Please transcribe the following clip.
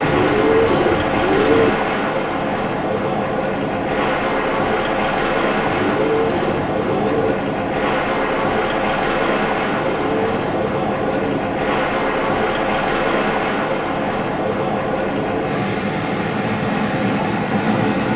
(no speech)